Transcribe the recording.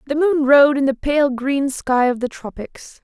The moon rode in the pale green sky of the tropics.